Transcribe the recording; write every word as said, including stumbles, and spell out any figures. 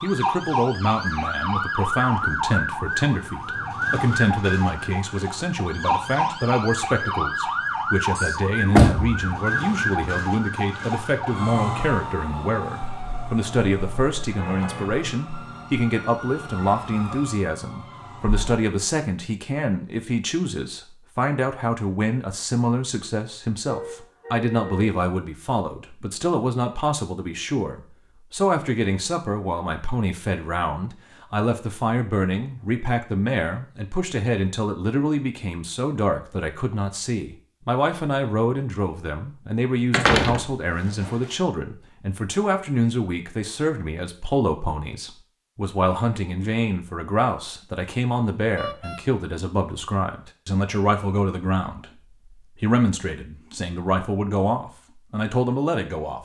He was a crippled old mountain man with a profound contempt for tenderfeet, a contempt that in my case was accentuated by the fact that I wore spectacles, which at that day and in that region were usually held to indicate a defective moral character in the wearer. From the study of the first he can learn inspiration, he can get uplift and lofty enthusiasm. From the study of the second he can, if he chooses, find out how to win a similar success himself. I did not believe I would be followed, but still it was not possible to be sure. So after getting supper while my pony fed round, I left the fire burning, repacked the mare, and pushed ahead until it literally became so dark that I could not see. My wife and I rode and drove them, and they were used for household errands and for the children, and for two afternoons a week they served me as polo ponies. It was while hunting in vain for a grouse that I came on the bear and killed it as above described. "And let your rifle go to the ground." He remonstrated, saying the rifle would go off, and I told him to let it go off.